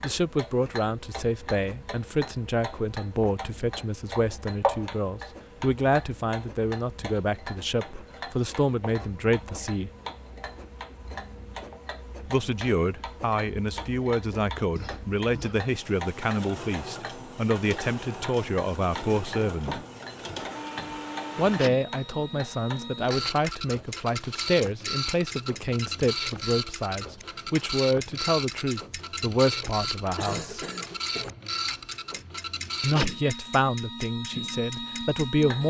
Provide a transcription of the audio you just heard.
The ship was brought round to Safe Bay, and Fritz and Jack went on board to fetch Mrs. West and her 2 girls, who were glad to find that they were not to go back to the ship, for the storm had made them dread the sea. Thus adjured, I, in as few words as I could, related the history of the cannibal feast, and of the attempted torture of our poor servant. One day I told my sons that I would try to make a flight of stairs in place of the cane steps with rope sides, which were, to tell the truth, the worst part of our house. "Not yet found a thing," she said, "that will be of more